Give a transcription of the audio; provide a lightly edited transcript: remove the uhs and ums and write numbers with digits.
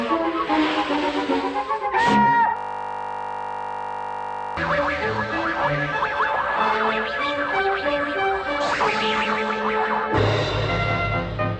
(no speech)